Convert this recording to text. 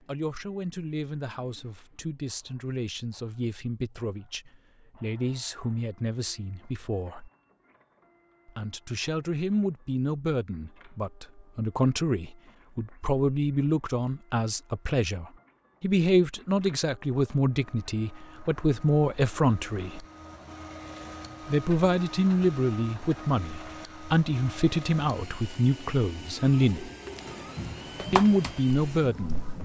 Alyosha went to live in the house of two distant relations of Yefim Petrovich, ladies whom he had never seen before. And to shelter him would be no burden, but, on the contrary, would probably be looked on as a pleasure. He behaved not exactly with more dignity, but with more effrontery. They provided him liberally with money, and even fitted him out with new clothes and linen. Him would be no burden,